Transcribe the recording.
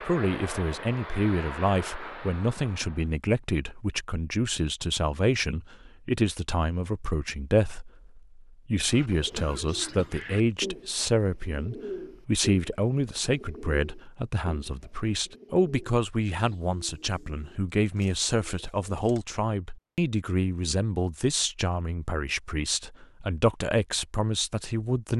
Truly, if there is any period of life when nothing should be neglected which conduces to salvation, it is the time of approaching death. Eusebius tells us that the aged Serapion received only the sacred bread at the hands of the priest. Oh, because we had once a chaplain who gave me a surfeit of the whole tribe. In a degree resembled this charming parish priest, and Dr. X promised that he would the